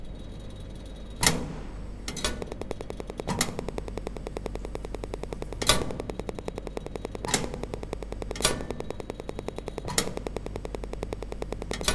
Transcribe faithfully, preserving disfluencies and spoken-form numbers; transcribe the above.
(no speech)